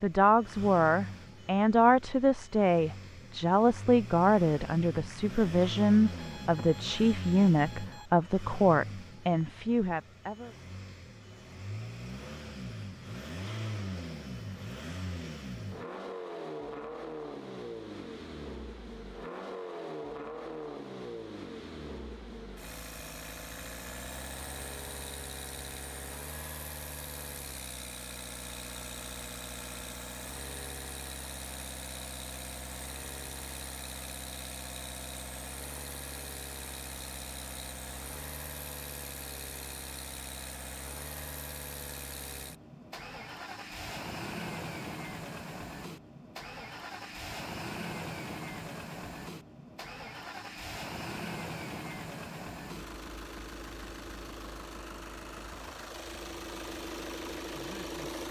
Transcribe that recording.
The dogs were, and are to this day, jealously guarded under the supervision of the chief eunuch of the court, and few have ever...